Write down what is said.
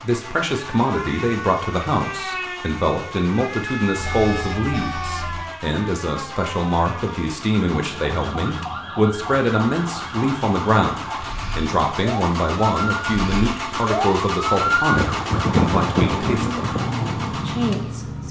This precious commodity they brought to the house, enveloped in multitudinous folds of leaves, and as a special mark of the esteem in which they held me, would spread an immense leaf on the ground, and dropping one by one a few minute particles of the salt upon it, invite me to taste them. Chains.